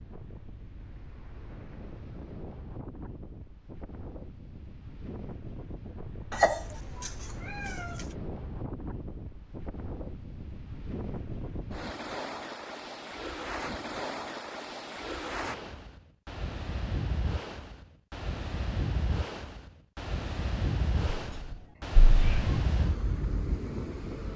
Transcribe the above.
(no speech)